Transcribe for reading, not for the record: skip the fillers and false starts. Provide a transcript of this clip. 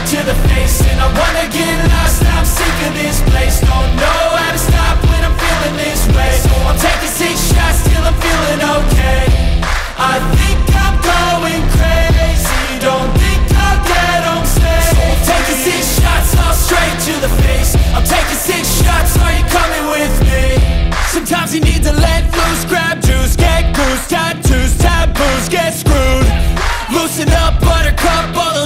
to the face, and I wanna get lost. I'm sick of this place, don't know how to stop when I'm feeling this way. So I'm taking 6 shots till I'm feeling okay. I think I'm going crazy, don't think I'll get home safe. So I'm taking 6 shots all straight to the face. I'm taking 6 shots, are you coming with me? Sometimes you need to let loose, grab juice, get goose, tattoos, taboos, get screwed. Loosen up, buttercup, all